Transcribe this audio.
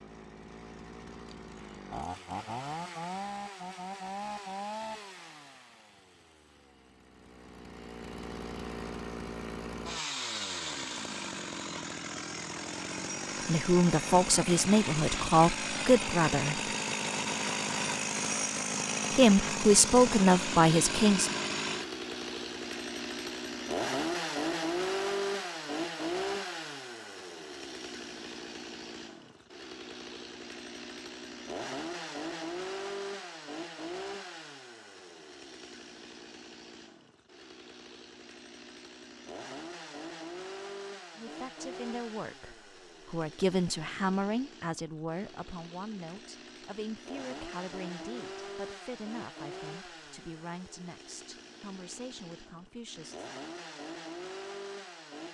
whom the folks of his neighborhood call Good Brother. Him who is spoken of by his kings effective in their work, who are given to hammering, as it were, upon one note, of inferior caliber indeed, but fit enough, I think, to be ranked next. Conversation with Confucius.